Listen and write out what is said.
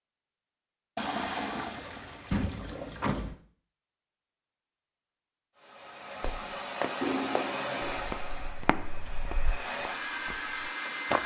(no speech)